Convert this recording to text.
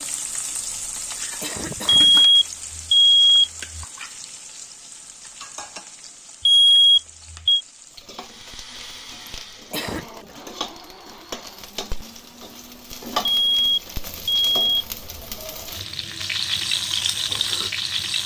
(no speech)